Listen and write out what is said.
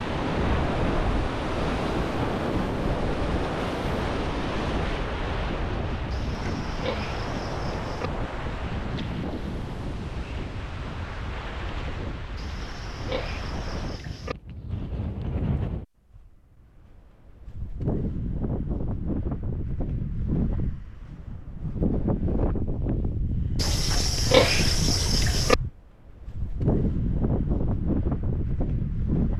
(no speech)